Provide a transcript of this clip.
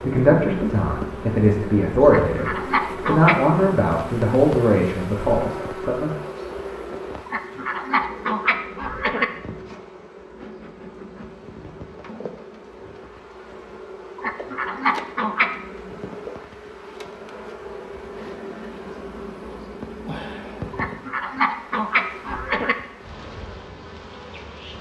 The conductor's baton, if it is to be authoritative, cannot wander about through the whole duration of the pulse, but